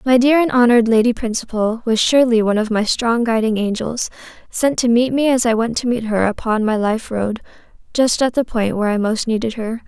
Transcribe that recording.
My dear and honored Lady Principal was surely one of my strong guiding angels, sent to meet me as I went to meet her upon my life road, just at the point where I most needed her.